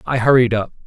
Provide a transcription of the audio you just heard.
I hurried up.